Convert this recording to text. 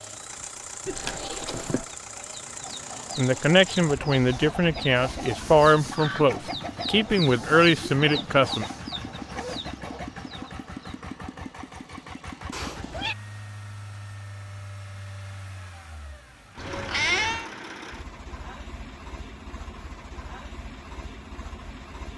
And the connection between the different accounts is far from close, keeping with early Semitic customs.